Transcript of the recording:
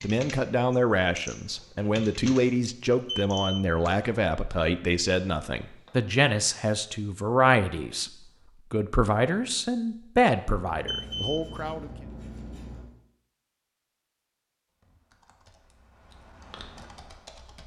The men cut down their rations, and when the two ladies joked them on their lack of appetite, they said nothing. The genus has 2 varieties: good providers and bad providers. The whole crowd of kids.